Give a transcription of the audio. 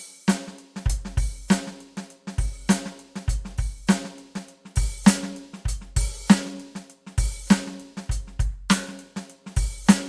(no speech)